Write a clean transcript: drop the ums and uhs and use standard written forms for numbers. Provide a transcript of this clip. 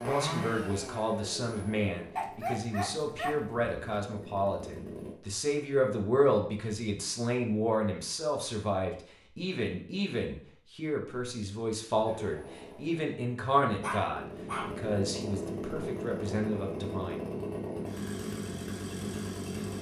Felsenburgh was called the Son of Man because he was so purebred a cosmopolitan, the savior of the world because he had slain war and himself survived, even, here Percy's voice faltered, even incarnate God, because he was the perfect representative of divine.